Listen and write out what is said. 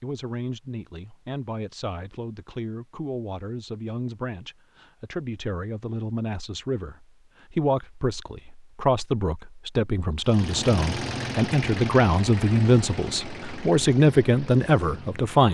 It was arranged neatly, and by its side flowed the clear, cool waters of Young's Branch, a tributary of the Little Manassas River. He walked briskly, crossed the brook, stepping from stone to stone, and entered the grounds of the Invincibles, more significant than ever of defiance.